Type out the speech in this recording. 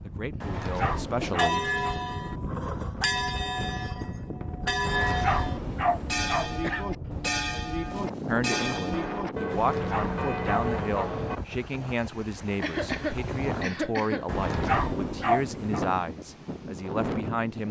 The Great Bluegill especially returned to England. He walked on foot down the hill, shaking hands with his neighbors, Patriot and Tory alike, with tears in his eyes, as he left behind him